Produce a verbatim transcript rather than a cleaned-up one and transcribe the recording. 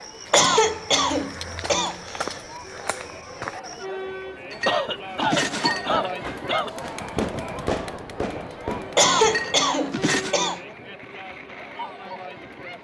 (no speech)